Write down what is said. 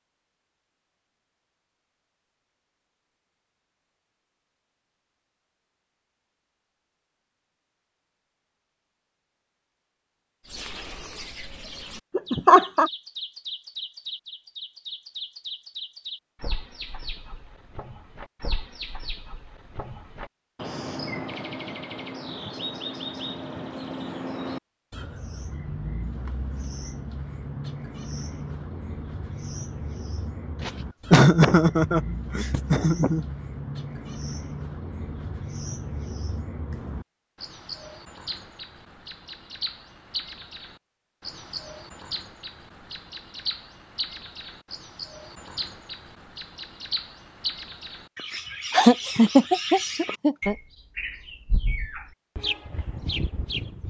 (no speech)